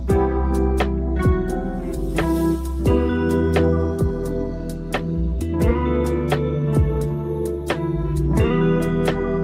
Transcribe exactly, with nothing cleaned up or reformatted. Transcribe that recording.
(no speech)